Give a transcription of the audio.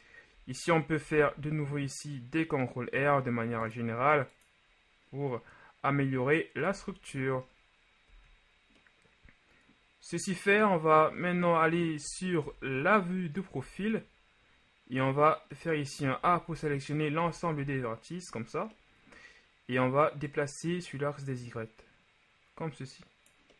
Ici, on peut faire de nouveau ici des CTRL-R de manière générale pour améliorer la structure. Ceci fait, on va maintenant aller sur la vue de profil et on va faire ici un A pour sélectionner l'ensemble des vertices comme ça et on va déplacer sur l'axe des Y comme ceci.